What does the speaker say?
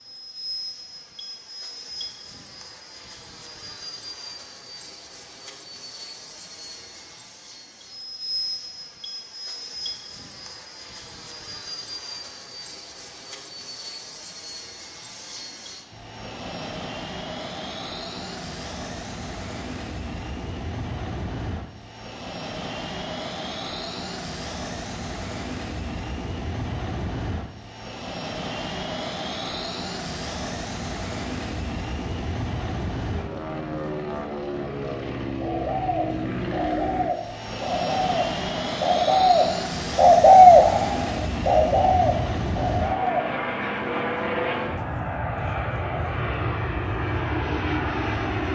(no speech)